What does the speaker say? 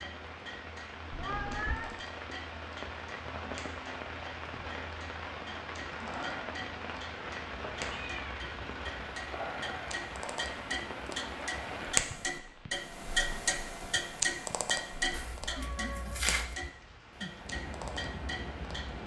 (no speech)